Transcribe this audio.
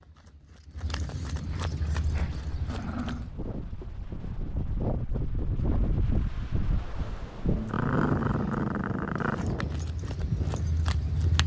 (no speech)